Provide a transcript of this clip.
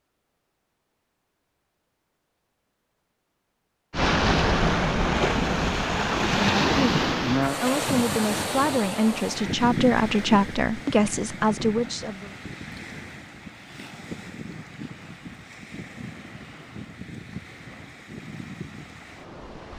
I listen with the most flattering interest to chapter after chapter, guesses as to which of the...